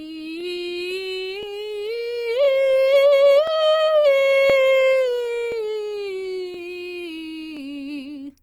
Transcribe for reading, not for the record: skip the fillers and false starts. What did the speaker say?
(no speech)